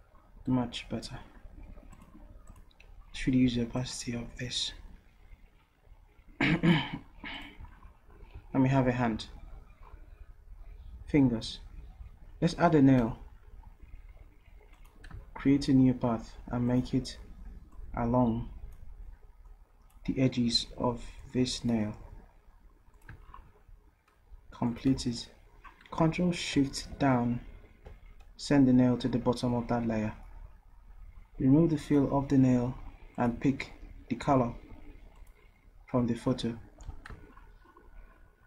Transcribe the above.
much better. Should use the opacity of this. Let me have a hand. Fingers. Let's add a nail. Create a new path and make it along the edges of this nail. Complete it. Ctrl Shift down. Send the nail to the bottom of that layer. Remove the fill of the nail and pick the color from the photo.